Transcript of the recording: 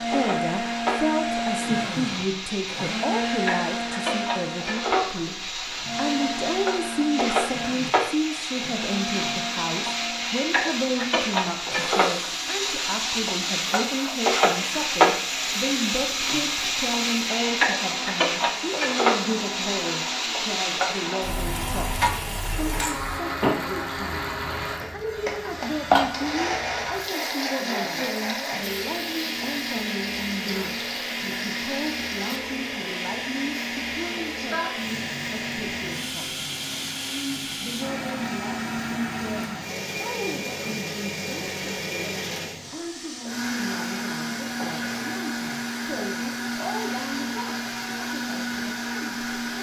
Ada felt as if it would take her all her life to see everything properly, and it only seemed the second since she had entered the house when her baby came up to her, and after they had given her some supper, they both kept telling all she had done. "You are no good at all," cried the lonely fox. "And you I can see that my parents are lovely and funny and good," and he called laughing to the lightning to come and tell him what his will come. The woman laughed and said, "Oh, and the woman ran around the house, so all down the